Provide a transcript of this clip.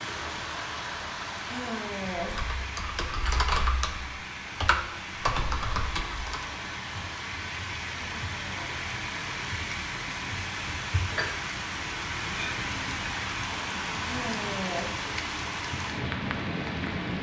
Hmm. Hmm.